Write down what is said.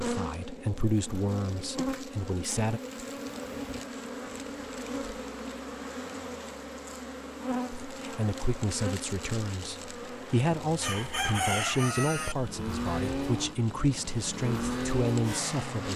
dioxide and produced worms, and when he sat and the quickness of its returns. He had also convulsions in all parts of his body, which increased his strength to an insufferable